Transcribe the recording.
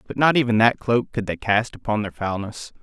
but not even that cloak could they cast upon their foulness.